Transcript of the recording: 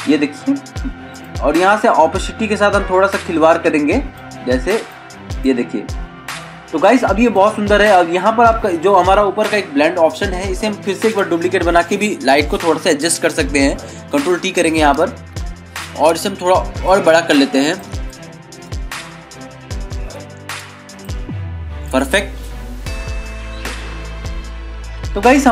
ये देखिए। और यहाँ से ऑपेसिटी के साथ हम थोड़ा सा खिलवाड़ करेंगे, जैसे ये देखिए। तो गाइस अब ये बहुत सुंदर है। अब यहाँ पर आपका जो हमारा ऊपर का एक ब्लेंड ऑप्शन है, इसे हम फिर से एक बार डुप्लीकेट बना के भी लाइट को थोड़ा सा एडजस्ट कर सकते हैं। कंट्रोल टी करेंगे यहाँ पर और इसे हम थोड़ा और बड़ा कर लेते हैं। परफेक्ट। तो गाइस